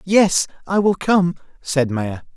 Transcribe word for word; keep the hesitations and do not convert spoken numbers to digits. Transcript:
"Yes, I will come," said Maya.